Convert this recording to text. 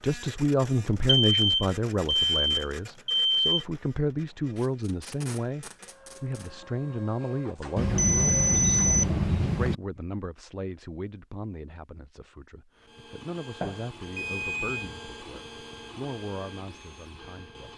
Just as we often compare nations by their relative land areas, so if we compare these two worlds in the same way, we have the strange anomaly of a larger world. Great were the number of slaves who waited upon the inhabitants of Phutra, but none of us was after the overburden of the world, nor were our masters unkind to us.